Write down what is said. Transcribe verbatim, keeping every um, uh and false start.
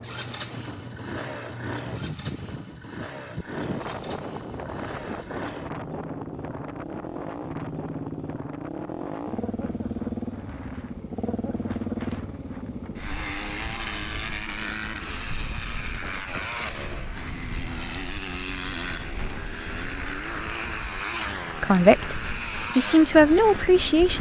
Convict. You seem to have no appreciation